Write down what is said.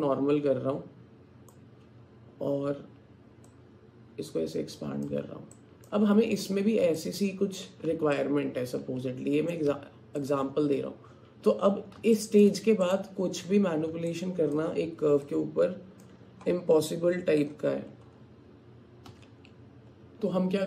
Normal कर रहा हूँ और इसको ऐसे एक्सपांड कर रहा हूँ। अब हमें इसमें भी ऐसी सी कुछ रिक्वायरमेंट है सपोजिटली, ये मैं एग्जांपल दे रहा हूँ। तो अब इस स्टेज के बाद कुछ भी मैनिपुलेशन करना एक कर्व के ऊपर इम्पॉसिबल टाइप का है। तो हम क्या